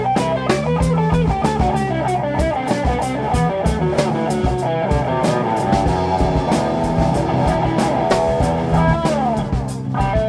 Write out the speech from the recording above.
(no speech)